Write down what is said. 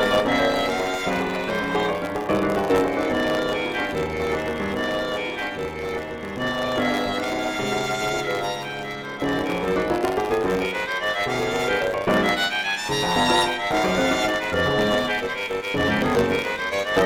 (no speech)